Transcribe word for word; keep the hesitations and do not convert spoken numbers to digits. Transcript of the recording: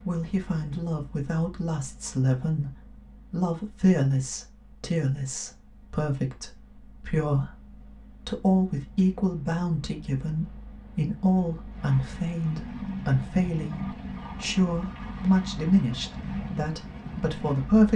Will he find love without lust's leaven, love fearless, tearless, perfect, pure, to all with equal bounty given, in all unfeigned, unfailing, sure, much diminished, that, but for the perfect